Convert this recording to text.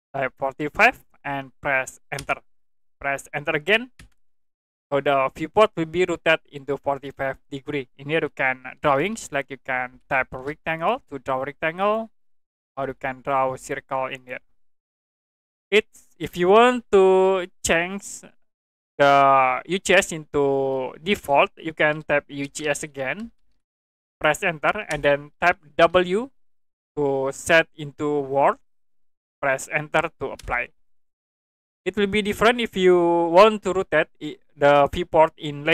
type 45 and press enter. Press enter again. So the viewport will be rotated into 45 degrees. In here you can drawings, like you can type a rectangle to draw rectangle, or you can draw a circle in here. If you want to change the UGS into default, you can type UGS again, press enter, and then type W to set into Word, press enter to apply. It will be different if you want to rotate the viewport in